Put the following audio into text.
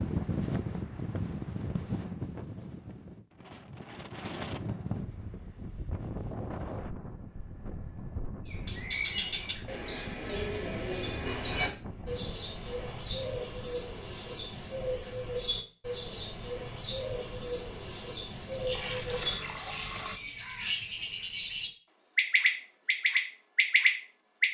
(no speech)